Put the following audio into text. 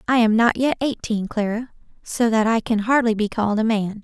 I am not yet 18, Clara, so that I can hardly be called a man.